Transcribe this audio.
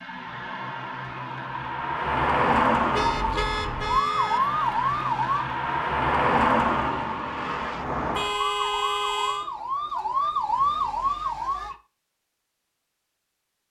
(no speech)